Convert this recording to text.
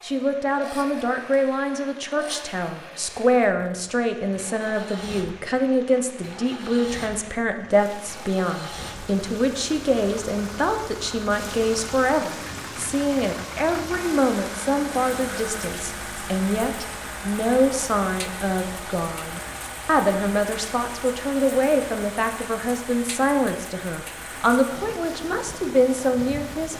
She looked out upon the dark gray lines of the church tower, square and straight in the center of the view, cutting against the deep blue transparent depths beyond, into which she gazed and felt that she might gaze forever, seeing at every moment some farther distance, and yet no sign of God. Then her mother's thoughts were turned away from the fact of her husband's silence to her, on the point which must have been so near his